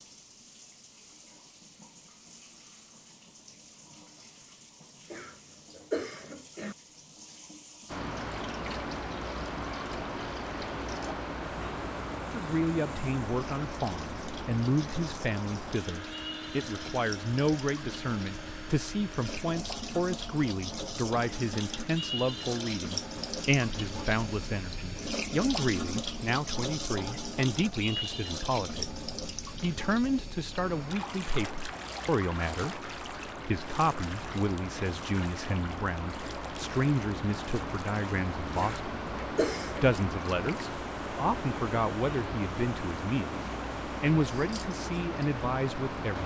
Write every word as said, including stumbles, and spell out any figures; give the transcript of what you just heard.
Greeley obtained work on a farm and moved his family thither. It requires no great discernment to see from whence Horace Greeley derived his intense love for reading and his boundless energy. Young Greeley, now twenty-three and deeply interested in politics, determined to start a weekly paper, Oriole Matter. His copy, wittily says Junius Henry Brown, strangers mistook for diagrams of Boston. Dozens of letters, often forgot whether he had been to his meals, and was ready to see and advise with everyone.